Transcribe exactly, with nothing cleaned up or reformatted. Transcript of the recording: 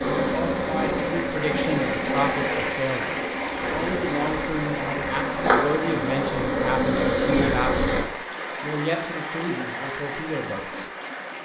Falsify every prediction of profit or failure. Only the long-term assets worthy of mention happen to receive value. We're yet to retrieve these untorpedoed boats.